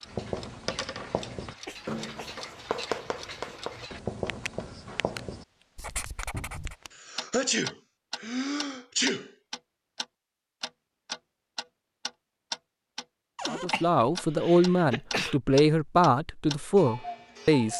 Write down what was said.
Achoo! Achoo! Out of love for the old man to play her part to the full. Please.